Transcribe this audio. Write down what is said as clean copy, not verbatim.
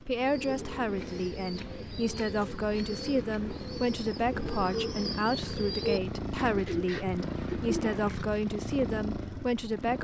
Pierre dressed hurriedly and, instead of going to see them, went to the back porch and out through the gate.